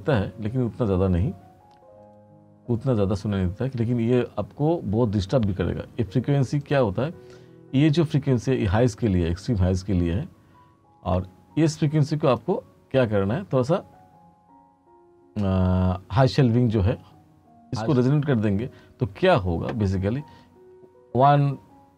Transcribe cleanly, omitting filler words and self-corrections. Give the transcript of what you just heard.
है, लेकिन उतना ज़्यादा नहीं, उतना ज़्यादा सुनाई देता है, लेकिन ये आपको बहुत डिस्टर्ब भी करेगा। ये फ्रीक्वेंसी क्या होता है, ये जो फ्रीक्वेंसी है हाइज के लिए, एक्सट्रीम हाइज के लिए है, और इस फ्रीक्वेंसी को आपको क्या करना है, थोड़ा सा हाई शेल्विंग जो है इसको रेजोनेट कर देंगे तो क्या होगा, बेसिकली 1